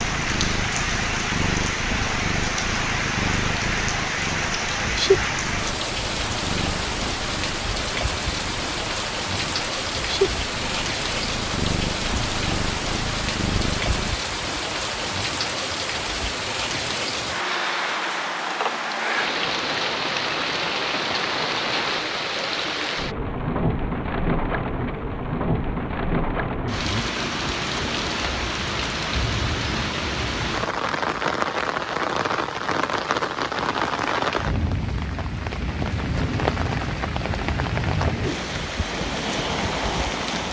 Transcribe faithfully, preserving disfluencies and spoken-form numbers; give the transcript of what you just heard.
(no speech)